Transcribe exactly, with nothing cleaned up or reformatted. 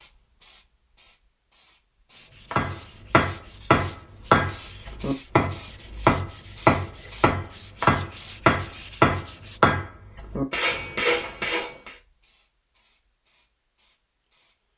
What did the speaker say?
(no speech)